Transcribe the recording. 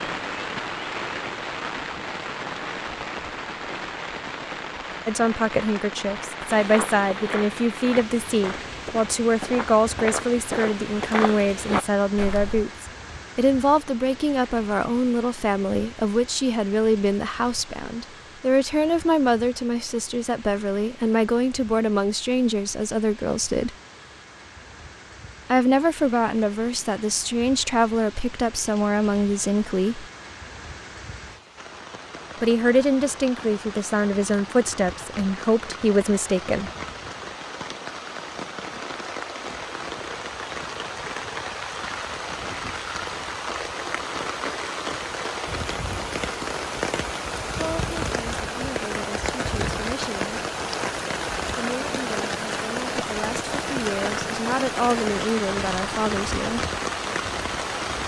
On pocket handkerchiefs, side by side, within a few feet of the sea, while 2 or 3 gulls gracefully skirted the incoming waves and settled near their boots. It involved the breaking up of our own little family, of which she had really been the housebound, the return of my mother to my sisters at Beverly, and my going to board among strangers, as other girls did. I have never forgotten a verse that this strange traveler picked up somewhere among the Zincli, but he heard it indistinctly through the sound of his own footsteps, and hoped he was mistaken. Not at all the New England that our fathers knew.